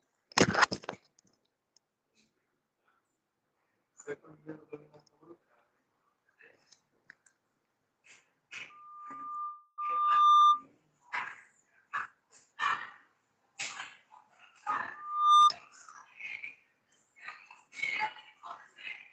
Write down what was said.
(no speech)